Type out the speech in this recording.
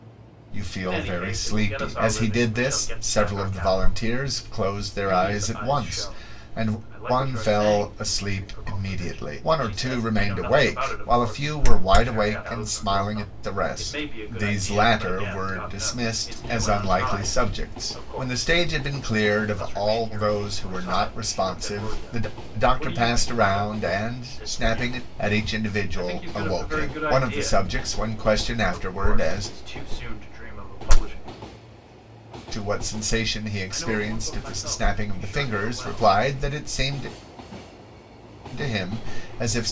You feel very sleepy. As he did this, several of the volunteers closed their eyes at once, and one fell asleep immediately. 1 or 2 remained awake, while a few were wide awake and smiling at the rest. These latter were dismissed as unlikely subjects. When the stage had been cleared of all those who were not responsive, the doctor passed around and, snapping at each individual, awoke him. One of the subjects, when questioned afterward as to what sensation he experienced at the snapping of the fingers, replied that it seemed to him as if